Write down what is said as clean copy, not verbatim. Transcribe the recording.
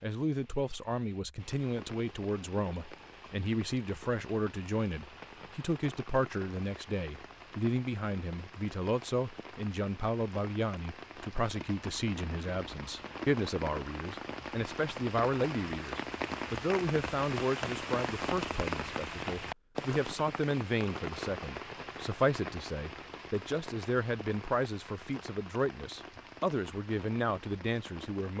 As Louis XII's army was continuing its way towards Rome, and he received a fresh order to join it, he took his departure the next day, leaving behind him Vitellozzo and Gianpaolo Bagliani to prosecute the siege in his absence. Forgiveness of our readers, and especially of Our Lady readers, but though we have found words to describe the first part of the spectacle, we have sought them in vain for the second. Suffice it to say, that just as there had been prizes for feats of adroitness, others were given now to the dancers who were